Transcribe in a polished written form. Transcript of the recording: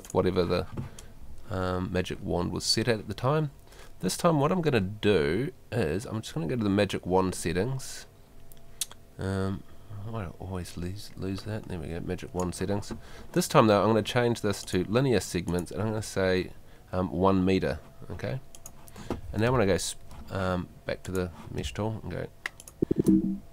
whatever the magic wand was set at the time. This time what I'm going to do is I'm just going to go to the magic wand settings. I always lose that. There we go, magic wand settings. This time though I'm going to change this to linear segments, and I'm going to say 1 meter. Okay, and now when I go back to the mesh tool and go